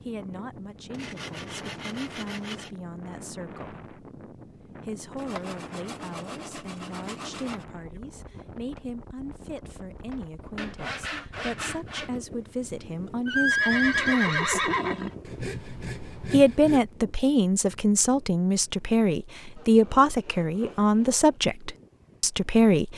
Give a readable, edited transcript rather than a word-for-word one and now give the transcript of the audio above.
He had not much intercourse with any families beyond that circle. His horror of late hours and large dinner parties made him unfit for any acquaintance, but such as would visit him on his own terms. He had been at the pains of consulting Mr. Perry, the apothecary, on the subject. Mr. Perry